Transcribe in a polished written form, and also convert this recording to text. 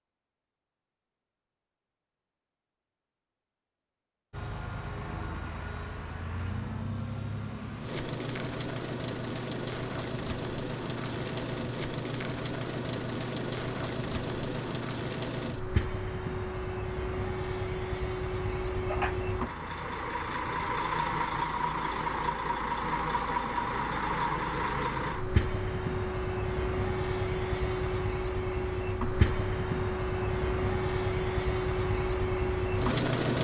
(no speech)